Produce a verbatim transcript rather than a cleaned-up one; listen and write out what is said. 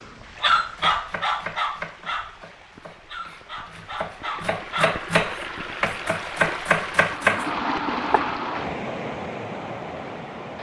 (no speech)